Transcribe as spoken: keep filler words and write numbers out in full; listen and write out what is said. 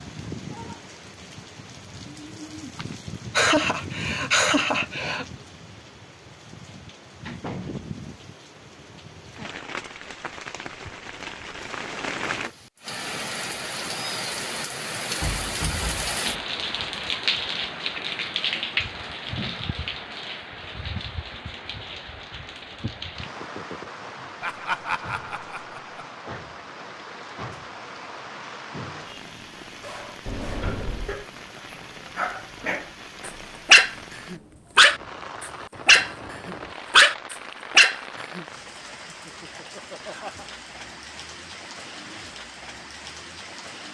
(no speech)